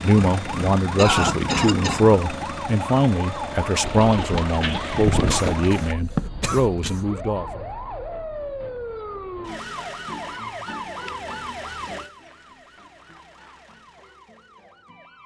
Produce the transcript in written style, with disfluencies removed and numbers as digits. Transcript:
Numa wandered restlessly to and fro, and finally, after sprawling for a moment close beside the ape-man, rose and moved off.